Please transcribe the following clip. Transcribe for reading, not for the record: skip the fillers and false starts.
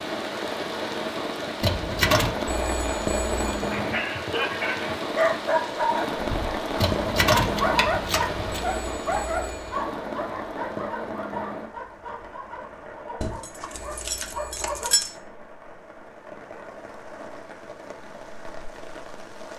(no speech)